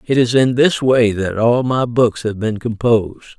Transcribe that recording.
It is in this way that all my books have been composed.